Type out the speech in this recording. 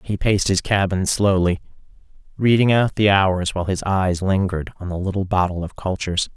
He paced his cabin slowly, reading out the hours while his eyes lingered on the little bottle of cultures.